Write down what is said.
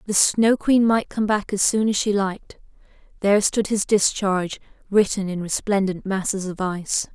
The Snow Queen might come back as soon as she liked. There stood his discharge, written in resplendent masses of ice.